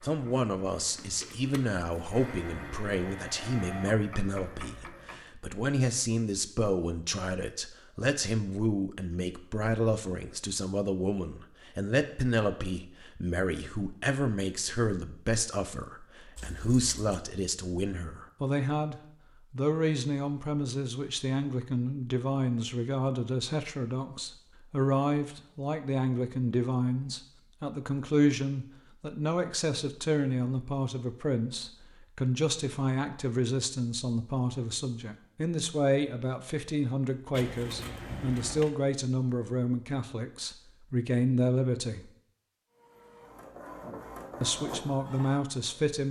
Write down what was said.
Some one of us is even now hoping and praying that he may marry Penelope. But when he has seen this bow and tried it, let him woo and make bridal offerings to some other woman, and let Penelope marry whoever makes her the best offer, and whose lot it is to win her. For they had, though reasoning on premises which the Anglican divines regarded as heterodox, arrived, like the Anglican divines, at the conclusion that no excess of tyranny on the part of a prince can justify active resistance on the part of a subject. In this way, about 1,500 Quakers and a still greater number of Roman Catholics regained their liberty, which marked them out as fit